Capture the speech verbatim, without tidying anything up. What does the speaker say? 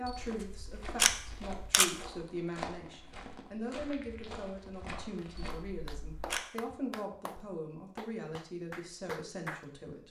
They are truths of fact, not truths of the imagination. And though they may give the poet an opportunity for realism, they often rob the poem of the reality that is so essential to it.